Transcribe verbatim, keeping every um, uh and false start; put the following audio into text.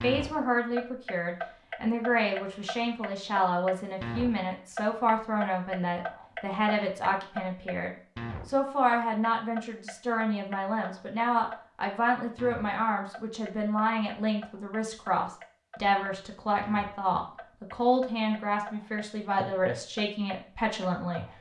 Spades were hurriedly procured, and the grave, which was shamefully shallow, was in a few minutes so far thrown open that the head of its occupant appeared. So far I had not ventured to stir any of my limbs, but now I violently threw up my arms, which had been lying at length with the wrist crossed, endeavors to collect my thought. The cold hand grasped me fiercely by the wrist, shaking it petulantly.